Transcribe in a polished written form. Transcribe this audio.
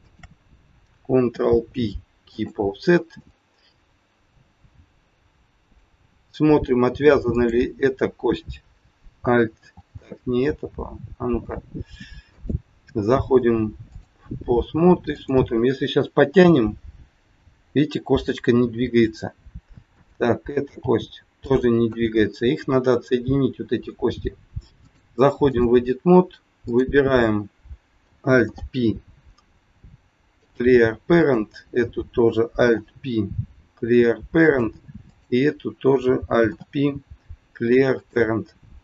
Ctrl-P, Keep Offset. Смотрим, отвязана ли эта кость. Alt. Так, не это, а ну-ка. Заходим в просмотр, смотрим. Если сейчас потянем, видите, косточка не двигается. Так, эта кость тоже не двигается. Их надо отсоединить, вот эти кости. Заходим в Edit Mode, выбираем Alt-P, Clear Parent, эту тоже Alt-P, Clear Parent, и эту тоже Alt-P, Clear Parent.